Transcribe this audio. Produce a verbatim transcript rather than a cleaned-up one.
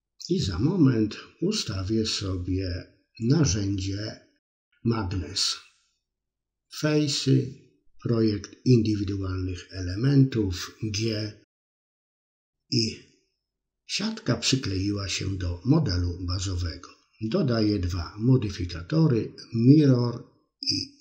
I za moment ustawię sobie narzędzie Magnes. Face'y, projekt indywidualnych elementów, G i siatka przykleiła się do modelu bazowego. Dodaję dwa modyfikatory, Mirror i